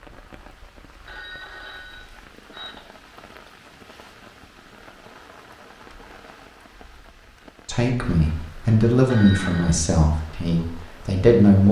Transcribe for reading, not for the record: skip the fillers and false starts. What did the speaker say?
Take me and deliver me from myself. They did no more.